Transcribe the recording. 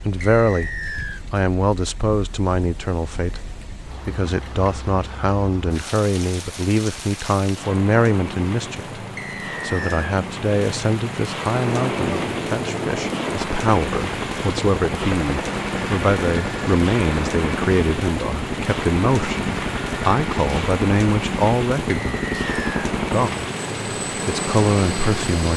And verily, I am well disposed to mine eternal fate, because it doth not hound and hurry me, but leaveth me time for merriment and mischief, so that I have today ascended this high mountain to catch fish. This power, whatsoever it be, whereby they remain as they were created and are kept in motion, I call by the name which all recognize, God. Its color and perfume are